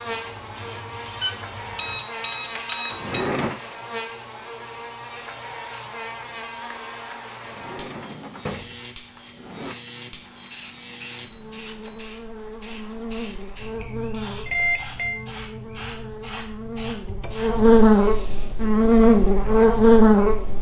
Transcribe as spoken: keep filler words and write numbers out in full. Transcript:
(no speech)